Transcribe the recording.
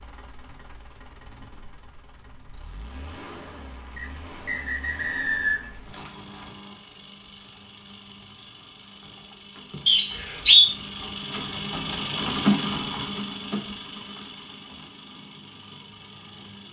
(no speech)